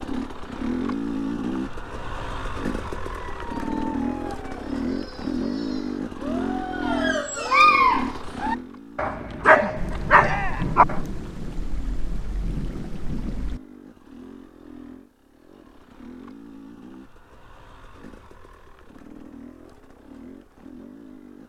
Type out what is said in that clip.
(no speech)